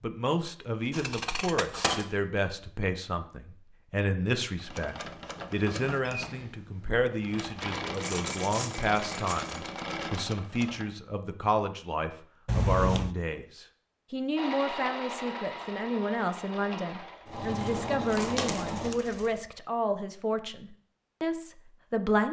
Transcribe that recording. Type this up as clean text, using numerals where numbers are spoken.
but most of even the poorest did their best to pay something. And in this respect, it is interesting to compare the usages of those long past times with some features of the college life of our own days. He knew more family secrets than anyone else in London, and to discover a new one he would have risked all his fortune. Yes, the blank